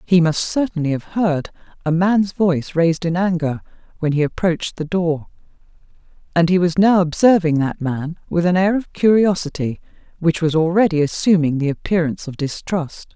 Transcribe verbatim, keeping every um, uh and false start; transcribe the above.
He must certainly have heard a man's voice raised in anger when he approached the door, and he was now observing that man with an air of curiosity which was already assuming the appearance of distrust.